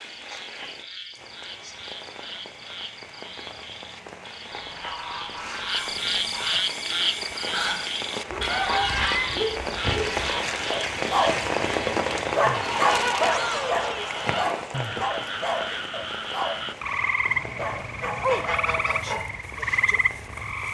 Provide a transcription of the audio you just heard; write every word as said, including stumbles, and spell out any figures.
(no speech)